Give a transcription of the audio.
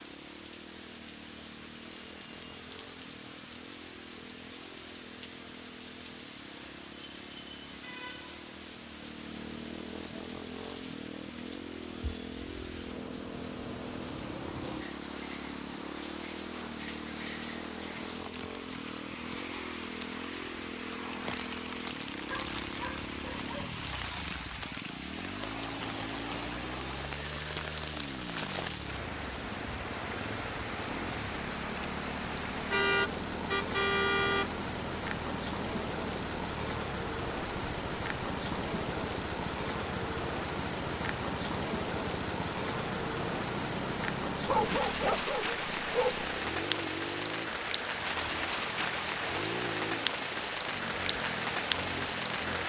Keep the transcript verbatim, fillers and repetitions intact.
(no speech)